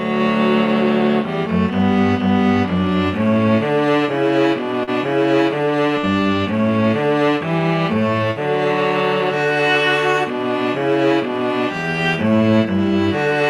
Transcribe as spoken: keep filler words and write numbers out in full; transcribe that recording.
(no speech)